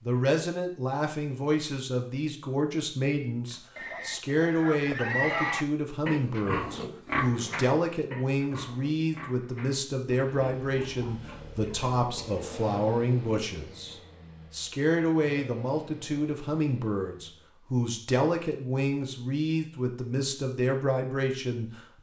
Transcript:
The resonant, laughing voices of these gorgeous maidens scared away the multitude of hummingbirds, whose delicate wings wreathed with the mist of their vibration the tops of flowering bushes. Scared away the multitude of hummingbirds, whose delicate wings wreathed with the mist of their vibration